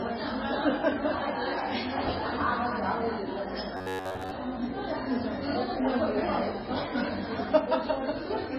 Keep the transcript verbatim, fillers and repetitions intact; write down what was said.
(no speech)